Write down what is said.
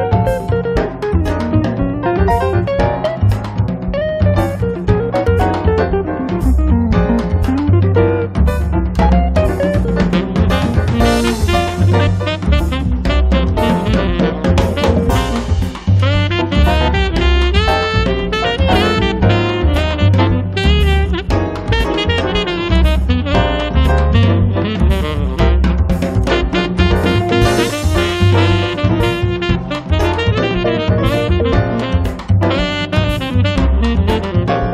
(no speech)